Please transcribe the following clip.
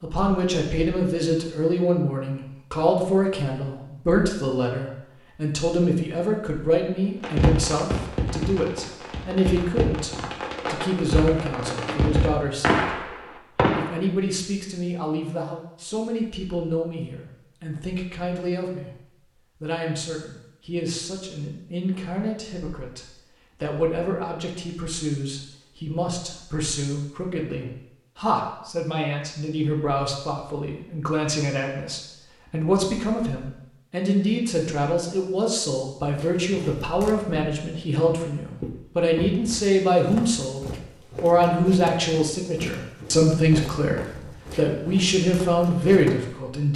Upon which I paid him a visit early one morning, called for a candle, burnt the letter, and told him if he ever could write me and himself to do it, and if he couldn't, to keep his own counsel for his daughter's sake. If anybody speaks to me, I'll leave the house. So many people know me here and think kindly of me, that I am certain he is such an incarnate hypocrite that whatever object he pursues, he must pursue crookedly. Ha, said my aunt, knitting her brows thoughtfully and glancing at Agnes. And what's become of him? And indeed, said Traddles, it was sold by virtue of the power of management he held from you. But I needn't say by whom sold, or on whose actual signature. Some things clear, that we should have found very difficult indeed.